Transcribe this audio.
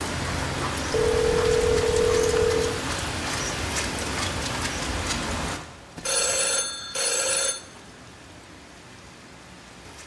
(no speech)